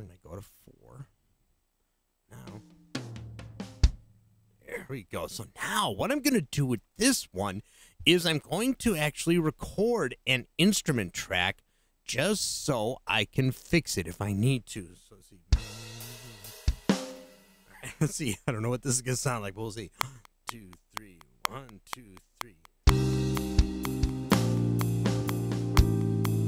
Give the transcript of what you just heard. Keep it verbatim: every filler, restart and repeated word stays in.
And I go to four. Now. There we go. So now what I'm going to do with this one is I'm going to actually record an instrument track just so I can fix it if I need to. So let's see. All right, let's see. I don't know what this is going to sound like, but we'll see. One, two, three. One, two, three.